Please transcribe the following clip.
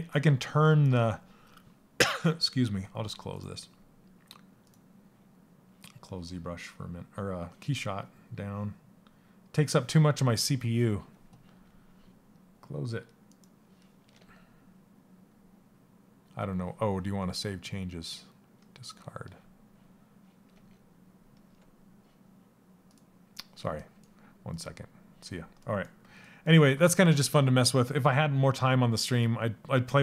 I can turn the, excuse me, I'll just close this. Close ZBrush for a minute, or KeyShot down. Takes up too much of my CPU. Close it. I don't know. Oh, do you want to save changes? Discard. Sorry. 1 second. See ya. All right. Anyway, that's kind of just fun to mess with. If I had more time on the stream, I'd play